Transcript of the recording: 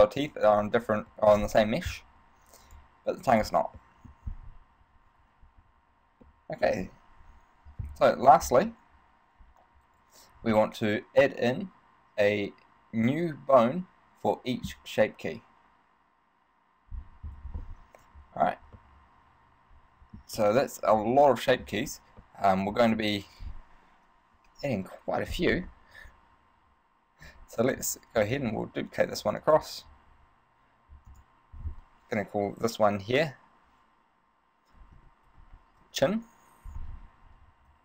teeth are on the same mesh, but the tongue is not. Okay, so lastly, we want to add in a new bone for each shape key. Alright, so that's a lot of shape keys. We're going to be adding quite a few. So let's go ahead and we'll duplicate this one across. I'm going to call this one here chin.